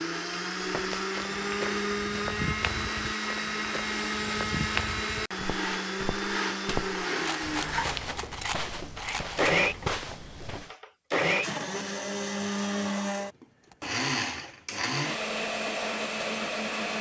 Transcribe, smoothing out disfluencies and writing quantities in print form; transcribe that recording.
(no speech)